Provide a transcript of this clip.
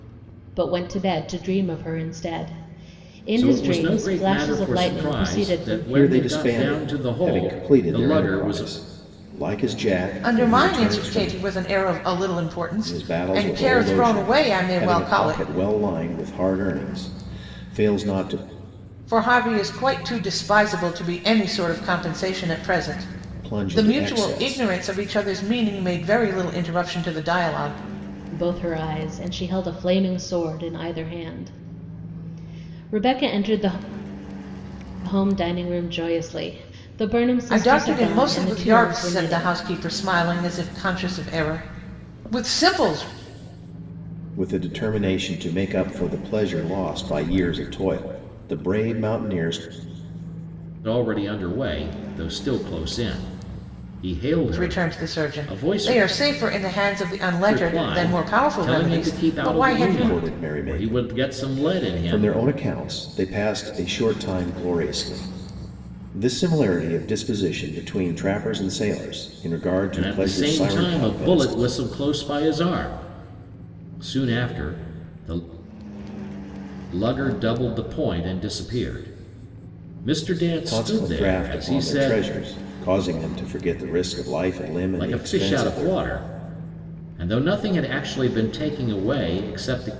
but went to bed to dream of her instead. In his dreams, flashes of lightning proceeded from here. They disbanded, having completed their enterprise. Like his Jack, under my initiative was an air of a little importance, and cares thrown away, I may well call it. Well lined with hard earnings, fails not to. For Harvey is quite too despisable to be any sort of compensation at present. The mutual ignorance of each other's meaning made very little interruption to the dialogue. Both her eyes, and she held a flaming sword in either hand. Rebecca entered the home dining room joyously. The Burnham sisters I doctored in mostly with yards, said the housekeeper, smiling as if conscious of error. With simples! With a determination to make up for the pleasure lost by years of toil, the brave mountaineers already underway, though still close in. He hailed her. Returned to the surgeon. They are safer in the hands of the unlettered than more powerful remedies. But why have you? Reported Mary May. He would get some lead in him. From their own accounts, they passed a short time gloriously. This similarity of disposition between trappers and sailors in regard to pleasure silent. At the same time, a bullet whistled close by his arm. Soon after, the lugger doubled the point and disappeared. Mr. Dance stood there as he said, treasures, causing them to forget the risk of life and limb and like a fish out of water. And though nothing had actually been taken away except the